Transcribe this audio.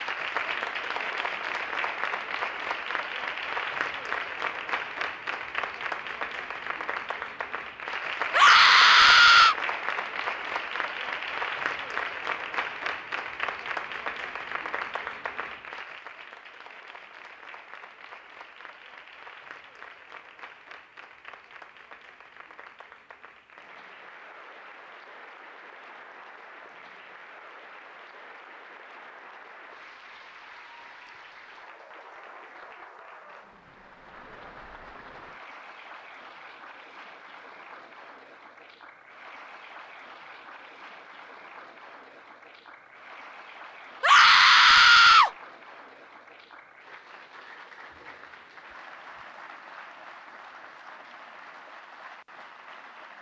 (no speech)